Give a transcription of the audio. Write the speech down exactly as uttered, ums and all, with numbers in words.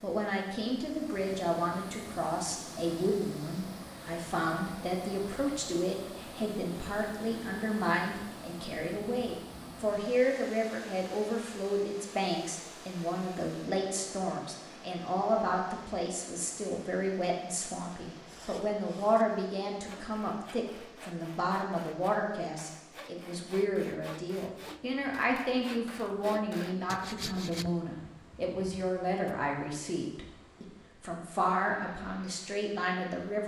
But when I came to the bridge I wanted to cross, a wooden one, I found that the approach to it had been partly undermined and carried away. For here the river had overflowed its banks in one of the late storms, and all about the place was still very wet and swampy. But when the water began to come up thick from the bottom of the water cask, it was wearier a deal. Inner, I thank you for warning me not to come to Mona. It was your letter I received. From far upon the straight line of the river